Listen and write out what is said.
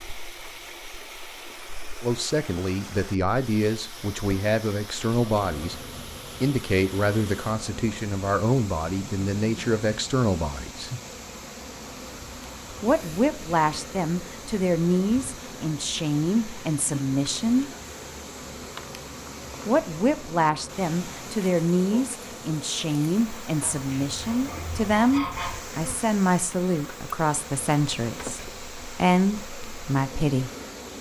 Well, secondly, that the ideas which we have of external bodies indicate rather the constitution of our own body than the nature of external bodies. What whip lashed them to their knees in shame and submission? What whip lashed them to their knees in shame and submission? To them, I send my salute across the centuries, and my pity.